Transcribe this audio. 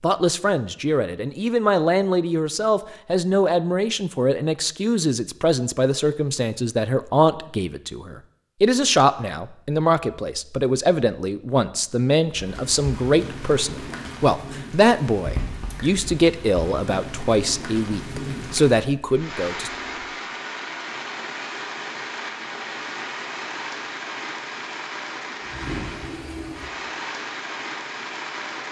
Thoughtless friends jeer at it, and even my landlady herself has no admiration for it and excuses its presence by the circumstances that her aunt gave it to her. It is a shop now in the marketplace, but it was evidently once the mansion of some great person. Well, that boy used to get ill about twice a week, so that he couldn't go to...